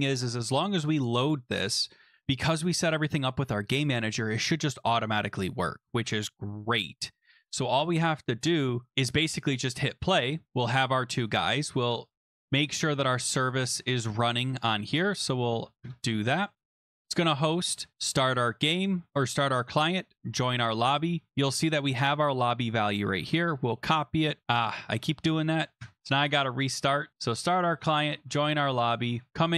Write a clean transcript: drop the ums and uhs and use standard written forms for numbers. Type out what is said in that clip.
is as long as we load this, because we set everything up with our game manager, it should just automatically work, which is great. So all we have to do is basically just hit play. We'll have our 2 guys. We'll make sure that our service is running on here. So we'll do that. It's going to host, start our game, or start our client, join our lobby. You'll see that we have our lobby value right here. We'll copy it. I keep doing that. So now I got to restart. So start our client, join our lobby, come in.